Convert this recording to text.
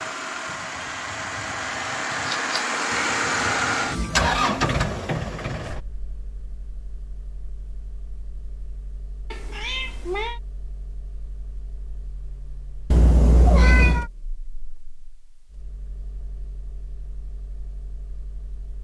(no speech)